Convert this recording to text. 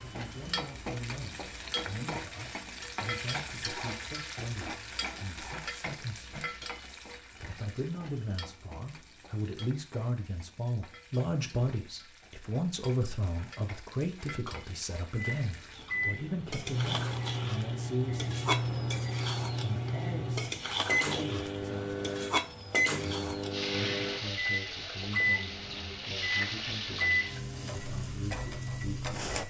If I did not advance far, I would at least guard against falling. Large bodies, if once overthrown, are with great difficulty set up again, or even kept in and then seriously shaken. When the flags